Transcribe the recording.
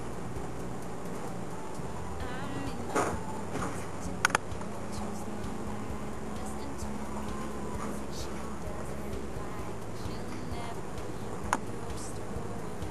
(no speech)